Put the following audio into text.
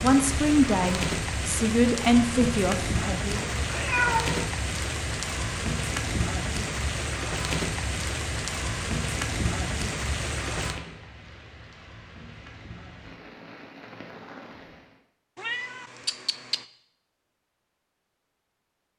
One spring day, Sigurd and Frithjof